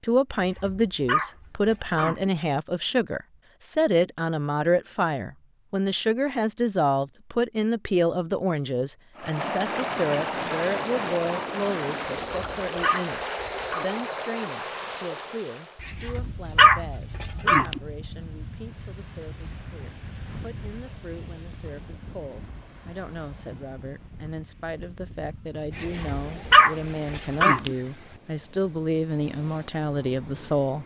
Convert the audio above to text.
To a pint of the juice put 1.5 pounds of sugar. Set it on a moderate fire. When the sugar has dissolved, put in the peel of the oranges and set the syrup where it will boil slowly for 6 or 8 minutes. Then strain it till clear through a flannel bag. This operation repeat till the syrup is clear. Put in the fruit when the syrup is cold. "I don't know," said Robert, "and in spite of the fact that I do know what a man cannot do, I still believe in the immortality of the soul."